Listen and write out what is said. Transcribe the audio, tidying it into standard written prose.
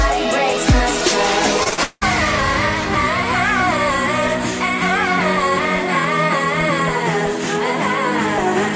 (no speech)